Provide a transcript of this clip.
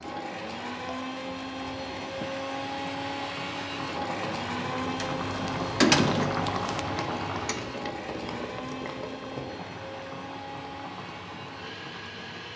(no speech)